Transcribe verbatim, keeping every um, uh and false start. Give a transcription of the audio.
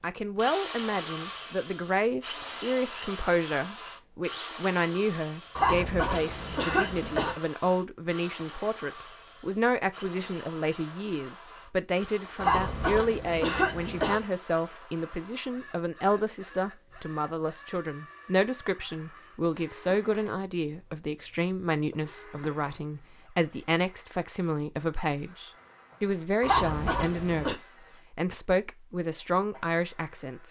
I can well imagine that the grave, serious composure which, when I knew her, gave her face the dignity of an old Venetian portrait, was no acquisition of later years, but dated from that early age when she found herself in the position of an elder sister to motherless children. No description will give so good an idea of the extreme minuteness of the writing as the annexed facsimile of a page. She was very shy and nervous, and spoke with a strong Irish accent,